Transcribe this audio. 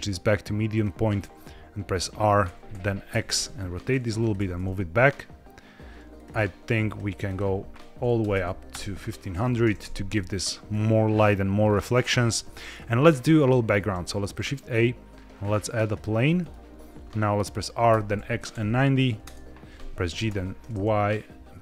which is back to median point, and press R, then X, and rotate this a little bit and move it back. I think we can go all the way up to 1500 to give this more light and more reflections. And let's do a little background. So let's press Shift A, and let's add a plane. Now let's press R, then X and 90, press G, then Y,